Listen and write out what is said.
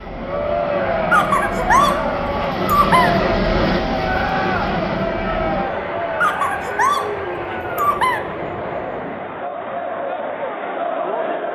(no speech)